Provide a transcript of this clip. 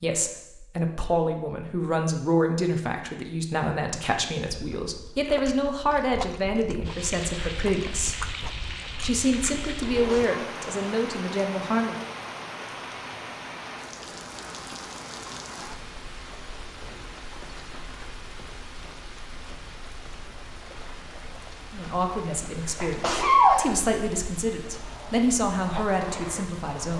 Yes, an appalling woman who runs a roaring dinner factory that used Now and Then to catch me in its wheels. Yet there was no hard edge of vanity in her sense of her prettiness. She seemed simply to be aware of it as a note in the general harmony. An awkwardness had been experienced. He was slightly disconsidered. Then he saw how her attitude simplified his own.